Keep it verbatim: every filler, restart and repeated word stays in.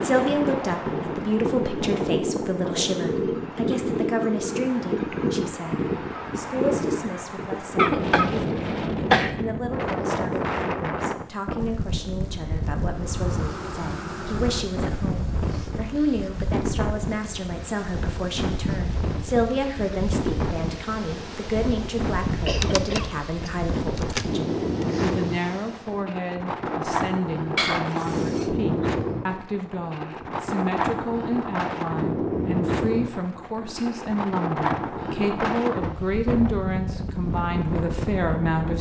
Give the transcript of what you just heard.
Sylvia looked up at the beautiful pictured face with a little shiver. I guess that the governess dreamed it, she said. School was dismissed with less said in the evening, and the little girls started off in groups, talking and questioning each other about what Miss Rosalie had said. He wished she was at home, for who knew but that Estralla's master might sell her before she returned. Sylvia heard them speak of Aunt Connie, the good-natured black cook who lived in a cabin behind the Fulton's kitchen. With a narrow forehead ascending to a moderate peak, active dog, symmetrical in outline, and free from coarseness and lumber, capable of great endurance combined with a fair amount of